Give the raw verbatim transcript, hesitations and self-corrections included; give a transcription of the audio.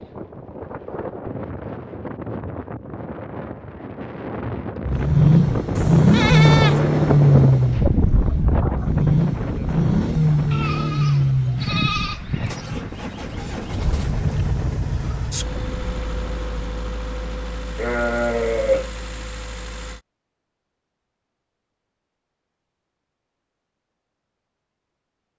(no speech)